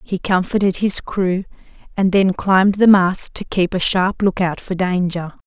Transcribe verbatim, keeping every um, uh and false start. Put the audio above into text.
He comforted his crew and then climbed the mast to keep a sharp lookout for danger.